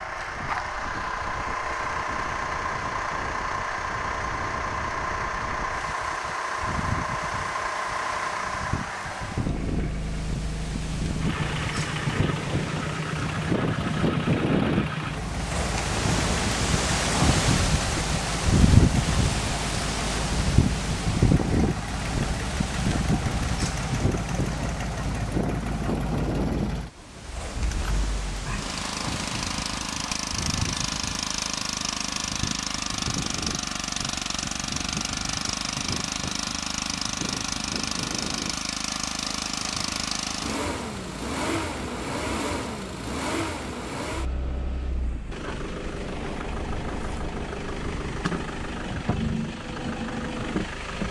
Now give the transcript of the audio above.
(no speech)